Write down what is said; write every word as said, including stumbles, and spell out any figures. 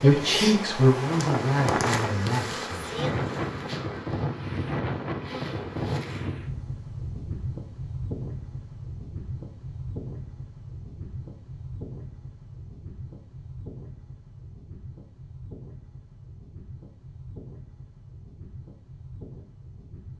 Their cheeks were warm but red on their necks.